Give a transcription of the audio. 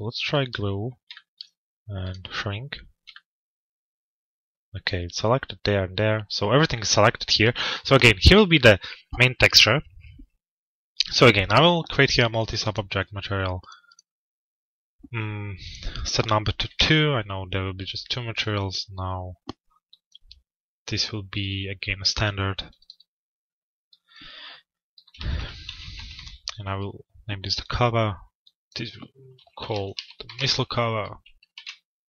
Let's try glue and shrink. Okay, it's selected there and there, so everything is selected here. So again, here will be the main texture. So again, I will create here a multi-sub-object material. Set number to 2. I know there will be just 2 materials now. This will be again a standard. And I will name this the cover. This will call the missile cover.